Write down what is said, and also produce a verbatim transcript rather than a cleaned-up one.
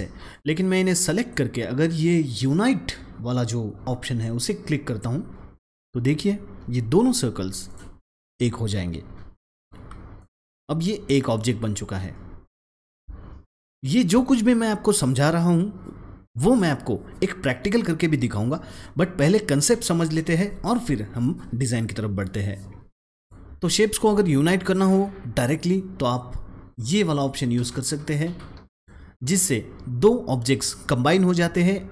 लेकिन मैं इन्हें सेलेक्ट करके अगर ये यूनाइट वाला जो ऑप्शन है उसे क्लिक करता हूँ तो देखिए ये दोनों सर्कल्स एक हो जाएंगे। अब ये एक ऑब्जेक्ट बन चुका है। ये जो कुछ भी मैं आपको समझा रहा हूँ वो मैं आपको एक प्रैक्टिकल करके भी दिखाऊंगा, बट पहले कंसेप्ट समझ लेते हैं और फिर हम डिज़ाइन की तरफ बढ़ते हैं। तो शेप्स को अगर यूनाइट करना हो डायरेक्टली तो आप ये वाला ऑप्शन यूज़ कर सकते हैं, जिससे दो ऑब्जेक्ट्स कंबाइन हो जाते हैं